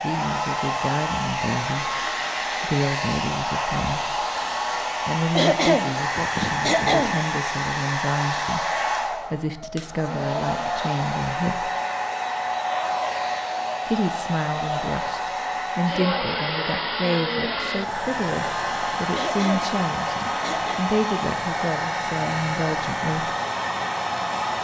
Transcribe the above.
Maybe the dad and the old lady with the pen. And when he was busy, reflection of the tender sort of anxiety, as if to discover a like change in him. Kitty smiled and blushed, and dimpled under that grave look so prettily that it soon changed, and they did let her go, saying indulgently,